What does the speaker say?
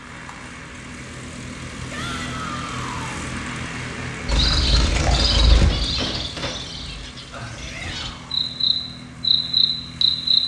(no speech)